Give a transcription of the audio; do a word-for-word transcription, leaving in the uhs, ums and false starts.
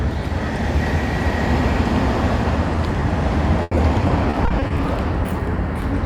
(no speech)